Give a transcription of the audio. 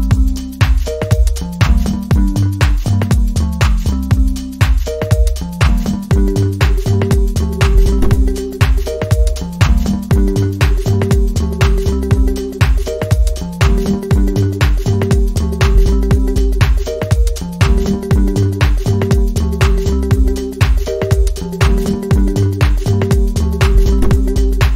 (no speech)